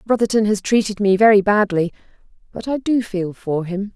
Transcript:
Brotherton has treated me very badly, but I do feel for him.